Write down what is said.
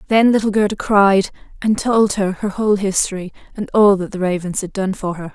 Then little Gerda cried and told her whole history and all that the ravens had done for her.